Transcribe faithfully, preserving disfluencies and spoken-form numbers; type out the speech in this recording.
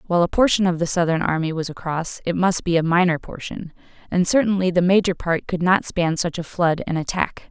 While a portion of the Southern Army was across, it must be a minor portion, and certainly the major part could not span such a flood and attack.